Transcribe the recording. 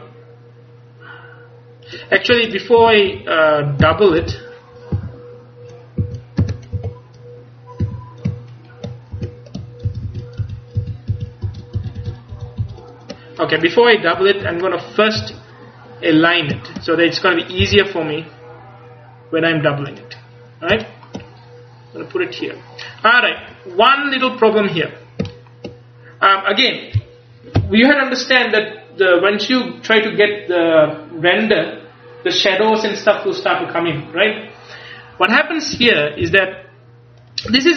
Actually, before I double it, I'm going to first align it so that it's going to be easier for me when I'm doubling it. Alright, I'm going to put it here. Alright, one little problem here. Again, you have to understand that once you try to get the render, the shadows and stuff will start to come in, right? What happens here is that this is